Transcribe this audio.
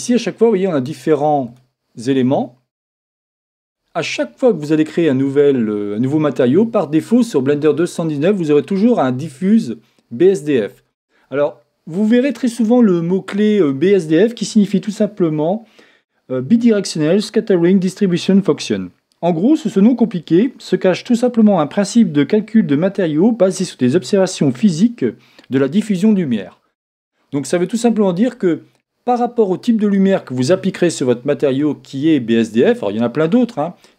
Ici, à chaque fois, vous voyez, on a différents éléments. À chaque fois que vous allez créer un nouveau matériau, par défaut, sur Blender 219, vous aurez toujours un diffuse BSDF. Alors, vous verrez très souvent le mot-clé BSDF qui signifie tout simplement Bidirectional Scattering Distribution Function. En gros, sous ce nom compliqué, se cache tout simplement un principe de calcul de matériaux basé sur des observations physiques de la diffusion de lumière. Donc ça veut tout simplement dire que par rapport au type de lumière que vous appliquerez sur votre matériau qui est BSDF, alors il y en a plein d'autres,